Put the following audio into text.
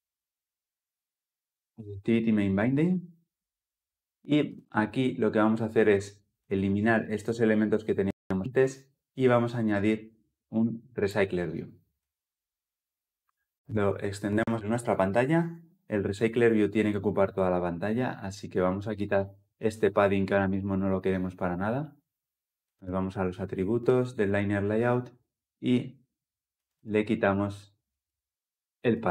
Activity main binding. Y aquí lo que vamos a hacer es eliminar estos elementos que teníamos antes y vamos a añadir un Recycler View. Lo extendemos en nuestra pantalla. El Recycler View tiene que ocupar toda la pantalla, así que vamos a quitar este padding que ahora mismo no lo queremos para nada. Nos vamos a los atributos del Linear Layout y le quitamos el padding.